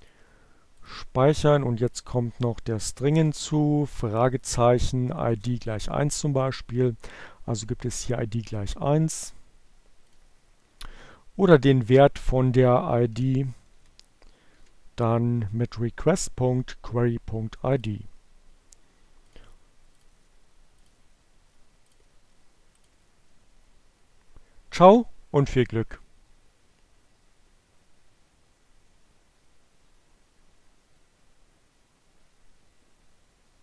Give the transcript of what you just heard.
Speichern und jetzt kommt noch der String hinzu, Fragezeichen, ID gleich 1 zum Beispiel. Also gibt es hier ID gleich 1. Oder den Wert von der ID dann mit request.query.id. Ciao und viel Glück!